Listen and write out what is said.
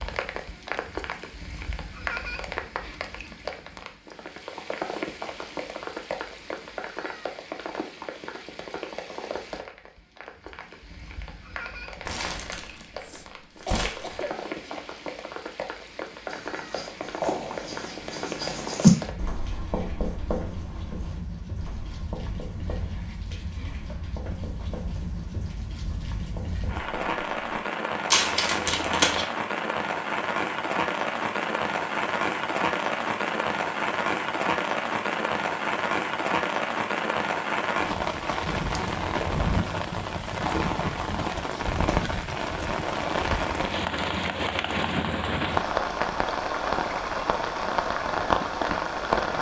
(no speech)